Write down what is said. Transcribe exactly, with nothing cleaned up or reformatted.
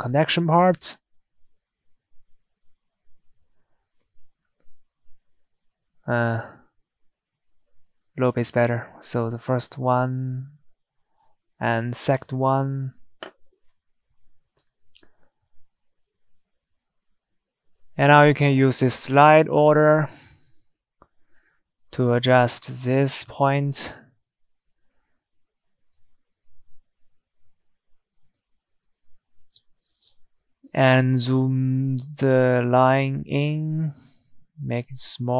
connection part. Uh, a little bit better. So the first one and second one, and now you can use this slide order to adjust this point. And zoom the line in, make it small.